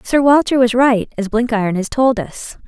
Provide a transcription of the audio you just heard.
Sir Walter was right, as Blinkiron has told us.